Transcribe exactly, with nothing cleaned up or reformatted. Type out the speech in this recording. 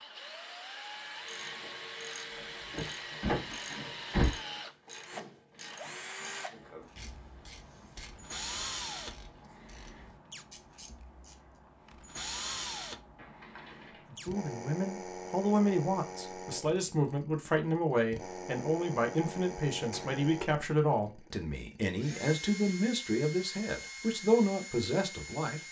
Food and women? All the women he wants. The slightest movement would frighten him away, and only by infinite patience might he be captured at all. In me any as to the mystery of this head, which though not possessed of life,